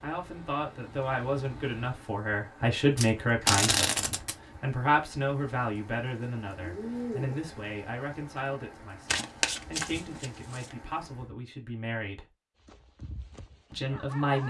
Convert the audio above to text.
I often thought that though I wasn't good enough for her, I should make her a kind husband, and perhaps know her value better than another, and in this way I reconciled it to myself, and came to think it might be possible that we should be married. Of my